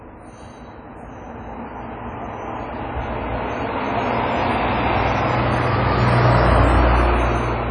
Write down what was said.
(no speech)